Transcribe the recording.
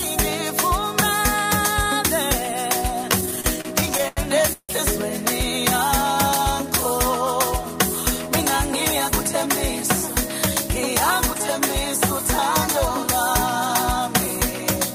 (no speech)